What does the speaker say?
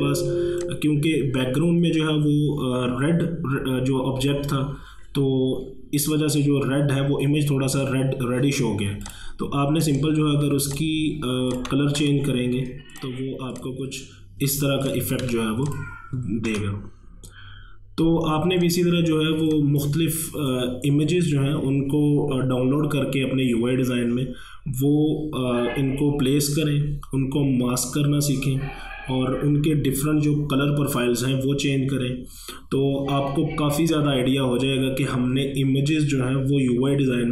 पास, क्योंकि बैकग्राउंड में जो है वो रेड जो ऑब्जेक्ट था, तो इस वजह से जो रेड है वो इमेज थोड़ा सा रेडिश हो गया। तो आपने सिंपल जो है अगर उसकी कलर चेंज करेंगे तो वो आपको कुछ इस तरह का इफ़ेक्ट जो है वो देगा। तो आपने भी इसी तरह जो है वो मुख्तलिफ इमेजेस जो हैं उनको डाउनलोड करके अपने UI डिज़ाइन में वो इनको प्लेस करें, उनको मास्क करना सीखें और उनके डिफरेंट जो कलर प्रोफाइल्स हैं वो चेंज करें। तो आपको काफ़ी ज़्यादा आइडिया हो जाएगा कि हमने इमेजेस जो हैं वो UI डिज़ाइन